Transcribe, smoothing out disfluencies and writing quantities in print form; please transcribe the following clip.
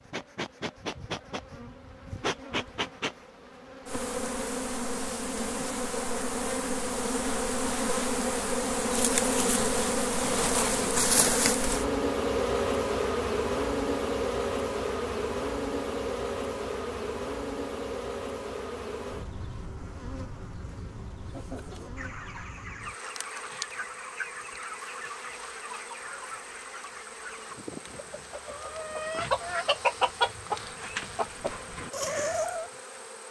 (no speech)